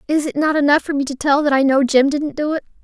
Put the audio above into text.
Is it not enough for me to tell that I know Jim didn't do it?